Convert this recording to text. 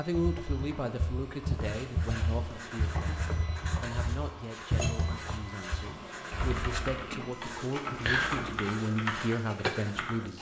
Having moved fully by the felucca today that went north of Theophra, and have not yet General Antony's answer with respect to what the court would wish you to do when you hear how the French fleet is